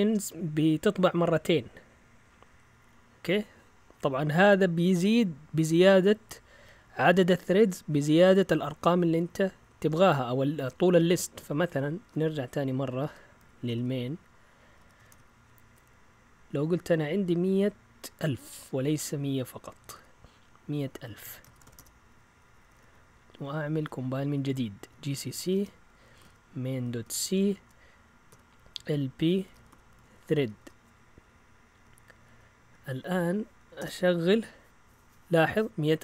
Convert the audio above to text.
بتطبع مرتين. اوكي، طبعا هذا بيزيد بزيادة عدد الثريدز، بزيادة الارقام اللي انت تبغاها او طول الليست. فمثلا نرجع تاني مرة للمين، لو قلت انا عندي 100,000 وليس 100 فقط، 100,000، واعمل كومبايل من جديد gcc main.c lp thread. الان اشغل، لاحظ